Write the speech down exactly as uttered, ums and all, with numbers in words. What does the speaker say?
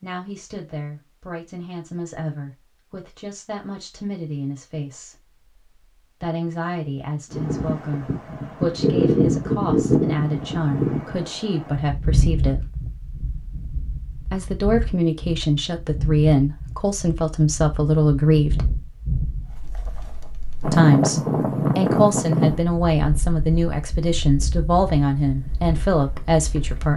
Now he stood there, bright and handsome as ever, with just that much timidity in his face, that anxiety as to his welcome, which gave his accost an added charm, could she but have perceived it. As the door of communication shut the three in, Coulson felt himself a little aggrieved. Times, and Coulson had been away on some of the new expeditions devolving on him and Philip as future partners.